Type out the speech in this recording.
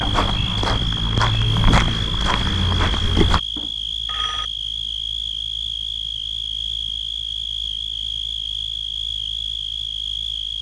(no speech)